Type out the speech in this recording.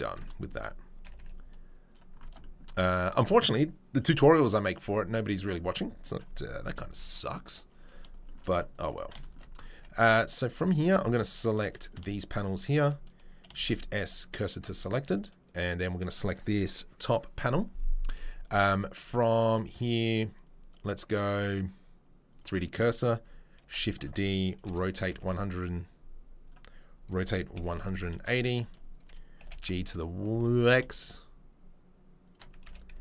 done with that. Unfortunately, the tutorials I make for it, nobody's really watching, so that kind of sucks. But, oh well. So from here, I'm going to select these panels here, Shift-S, cursor to selected, and then we're going to select this top panel. From here, let's go 3D cursor, Shift-D, rotate 180, G to the X,